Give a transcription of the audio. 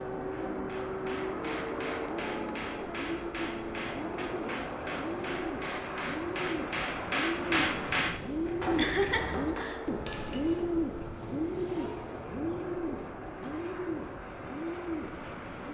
(no speech)